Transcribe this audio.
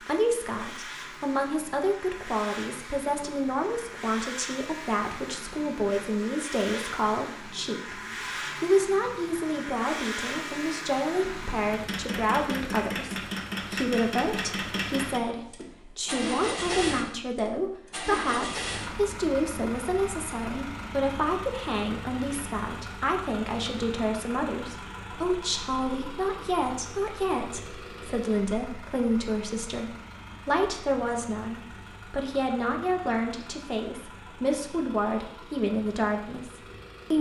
Honey Scott, among his other good qualities, possessed an enormous quantity of that which schoolboys in these days call cheek. He was not easily browbeaten and was generally prepared to browbeat others. He would avert, he said, to one other matter, though, perhaps, his doing so was unnecessary. But if I could hang Honey Scott, I think I should deter some others. Oh, Charlie, not yet, not yet, said Linda, clinging to her sister. Light there was none, but he had not yet learned to face Miss Woodward even in the darkness.